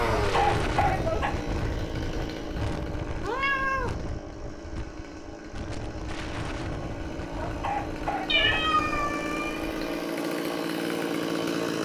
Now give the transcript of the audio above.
(no speech)